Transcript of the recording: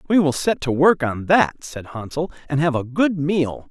"We will set to work on that," said Hansel, "and have a good meal."